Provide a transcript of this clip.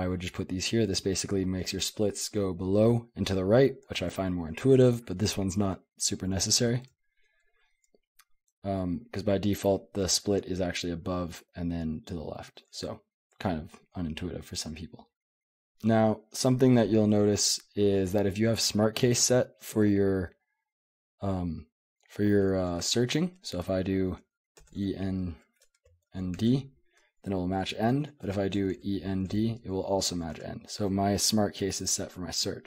I would just put these here. This basically makes your splits go below and to the right, which I find more intuitive, but this one's not super necessary. Because by default, the split is actually above and then to the left. So kind of unintuitive for some people. Now, something that you'll notice is that if you have smart case set for your searching, so if I do END, then it will match end, but if I do END, it will also match end. So my smart case is set for my search.